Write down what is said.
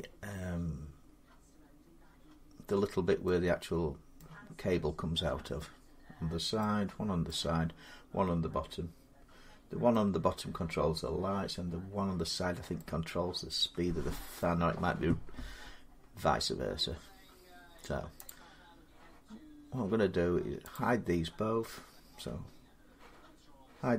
little bit where the actual cable comes out of. On the side, one on the side, one on the bottom. The one on the bottom controls the lights, and the one on the side I think controls the speed of the fan, or it might be vice versa. So what I'm going to do is hide these both. So hide